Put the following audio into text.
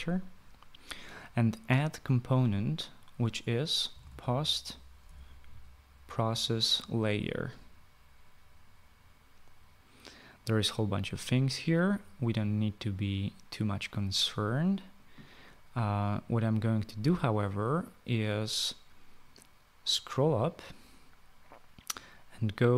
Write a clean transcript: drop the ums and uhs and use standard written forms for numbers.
and add component, which is post process layer. There is a whole bunch of things here. We don't need to be too much concerned. What I'm going to do, however, is scroll up and go